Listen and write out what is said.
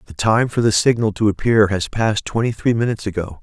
The time for the signal to appear has passed 23 minutes ago.